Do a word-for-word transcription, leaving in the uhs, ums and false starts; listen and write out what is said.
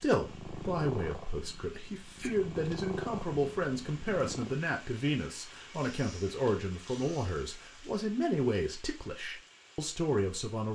Still, by way of postscript, he feared that his incomparable friend's comparison of the gnat to Venus, on account of its origin from the waters, was in many ways ticklish. The story of Savonarola